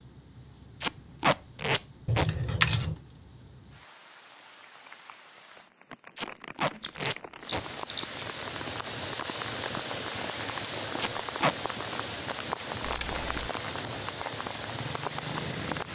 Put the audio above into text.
(no speech)